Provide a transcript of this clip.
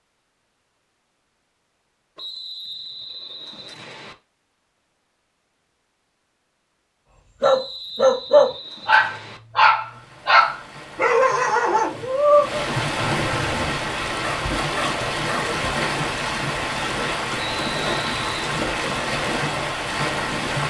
(no speech)